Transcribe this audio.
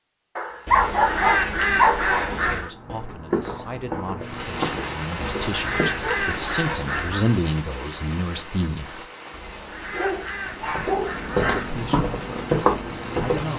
It was often a decided modification of Miranda's tissues, with symptoms resembling those of neurasthenia. Until the patient froze. "I don't know,"